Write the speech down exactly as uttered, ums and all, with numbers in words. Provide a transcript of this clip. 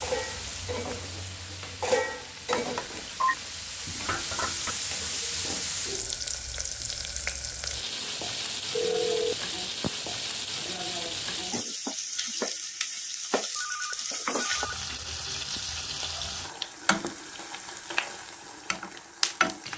(no speech)